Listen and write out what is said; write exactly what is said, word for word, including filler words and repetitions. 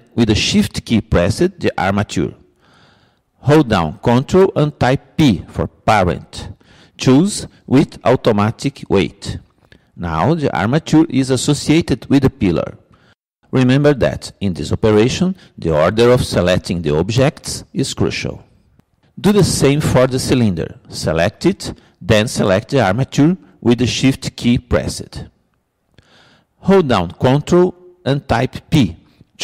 with the Shift key pressed, the armature. Hold down Control and type P for parent. Choose with automatic weight. Now the armature is associated with the pillar. Remember that in this operation, the order of selecting the objects is crucial. Do the same for the cylinder. Select it, then select the armature with the Shift key pressed. Hold down Control and type P.